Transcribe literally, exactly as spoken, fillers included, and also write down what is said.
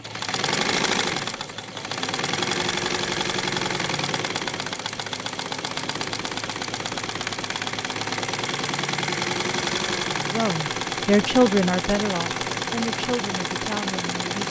Rome, their children are better off than the children of the town women you used